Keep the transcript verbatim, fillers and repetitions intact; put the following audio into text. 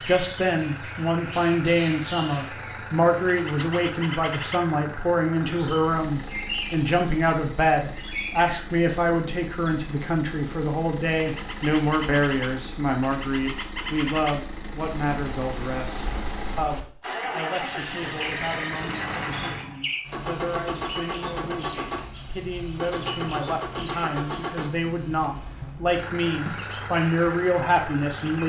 Just then, one fine day in summer, Marguerite was awakened by the sunlight pouring into her room, and jumping out of bed, asked me if I would take her into the country for the whole day. No more barriers, my Marguerite. We love. What matters all the rest? Love. I left the table without a moment's hesitation, whether I was winning or losing, pitying those whom I left behind because they would not, like me, find their real happiness in